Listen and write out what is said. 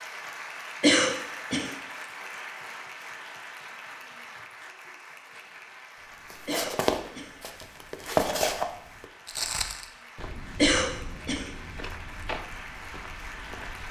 (no speech)